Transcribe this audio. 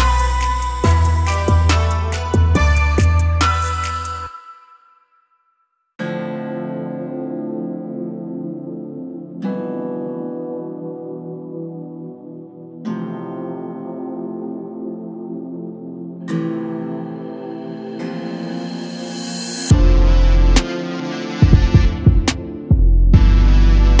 (no speech)